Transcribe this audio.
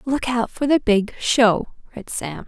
Look out for the big show, read Sam.